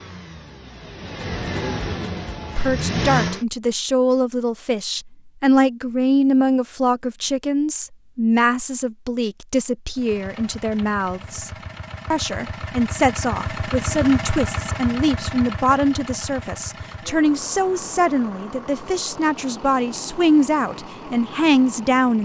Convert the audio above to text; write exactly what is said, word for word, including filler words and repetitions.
Perch dart into the shoal of little fish, and like grain among a flock of chickens, masses of bleak disappear into their mouths. Pressure and sets off with sudden twists and leaps from the bottom to the surface, turning so suddenly that the fish snatcher's body swings out and hangs down